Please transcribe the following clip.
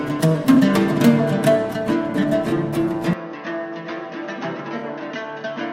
(no speech)